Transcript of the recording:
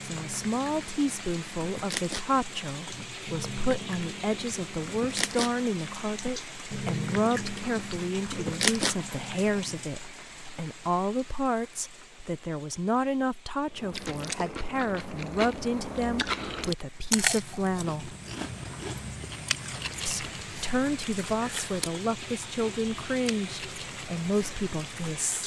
So a small teaspoonful of gazpacho was put on the edges of the worst thorn in the carpet and rubbed carefully into the roots of the hairs of it, and all the parts that there was not enough tacho for had paraffin rubbed into them with a piece of flannel. Turn to the box where the luckless children cringed, and most people hissed.